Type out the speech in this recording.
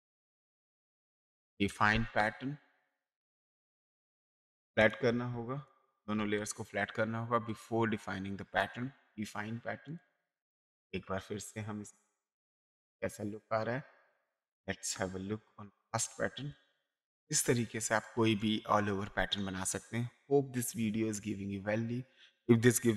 Define pattern flat करना होगा, दोनों लेयर्स को फ्लैट करना होगा before defining the pattern, define pattern. एक बार फिर से हम इस कैसा लुक आ रहा है, let's have a look on first pattern. इस तरीके से आप कोई भी ऑल ओवर पैटर्न बना सकते हैं। Hope this video is giving you value. If this